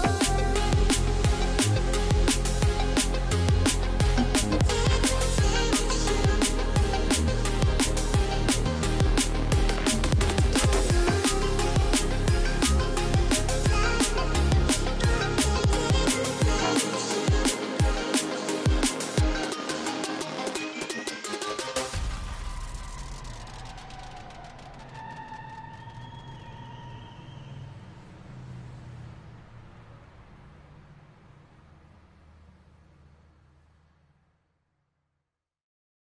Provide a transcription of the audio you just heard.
(no speech)